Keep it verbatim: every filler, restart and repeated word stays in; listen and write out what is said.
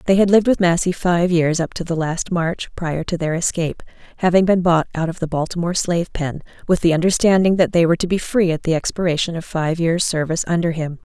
They had lived with Massey five years up to the last March prior to their escape, having been bought out of the Baltimore slave pen, with the understanding that they were to be free at the expiration of five years' service under him.